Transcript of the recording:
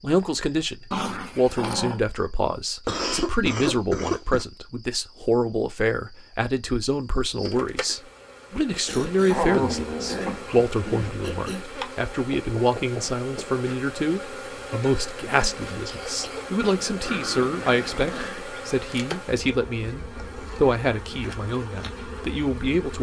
My uncle's condition, Walter resumed after a pause, is a pretty miserable one at present, with this horrible affair added to his own personal worries. What an extraordinary affair this is, Walter Hornby remarked, after we had been walking in silence for a minute or two. A most ghastly business. You would like some tea, sir, I expect, said he, as he let me in, though I had a key of my own now, that you will be able to